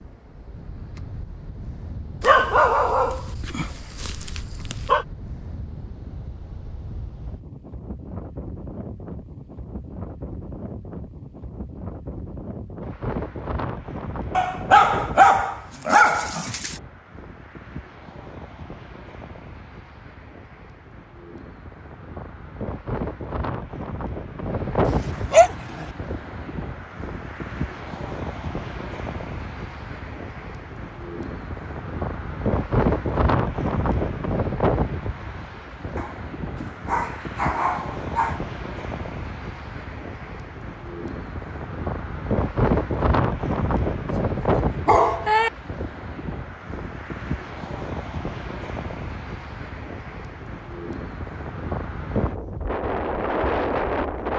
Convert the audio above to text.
(no speech)